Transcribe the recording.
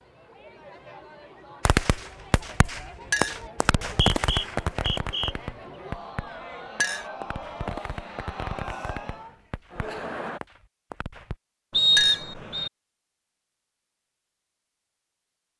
(no speech)